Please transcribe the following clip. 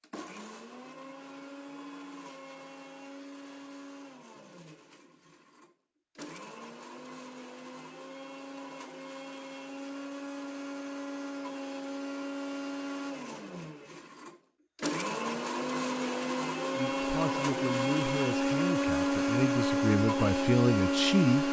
Possibly may hear us handicapped at any disagreement by feeling achieved